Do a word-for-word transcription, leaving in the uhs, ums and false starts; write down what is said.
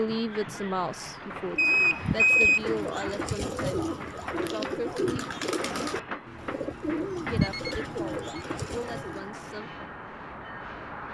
I believe it's a mouse foot. That's the view I left on the table. About perfectly. Get up, get forward. All at once.